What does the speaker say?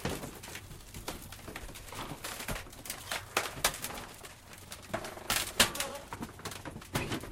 (no speech)